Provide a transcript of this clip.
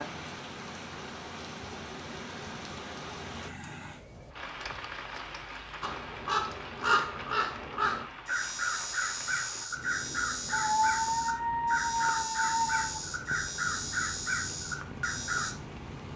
(no speech)